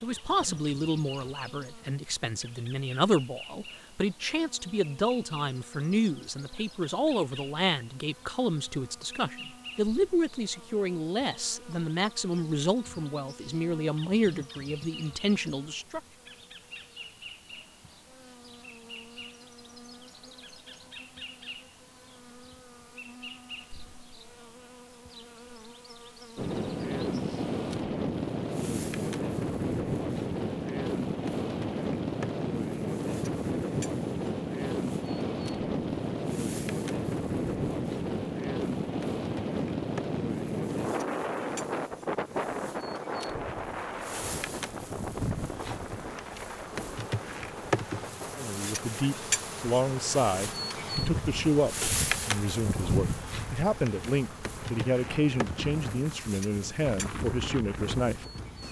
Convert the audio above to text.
It was possibly a little more elaborate and expensive than many another ball, but it chanced to be a dull time for news, and the papers all over the land gave columns to its discussion. Deliberately securing less than the maximum result from wealth is merely a minor degree of the intentional destruction. Deep, long sigh, he took the shoe up and resumed his work. It happened at length that he had occasion to change the instrument in his hand for his shoemaker's knife.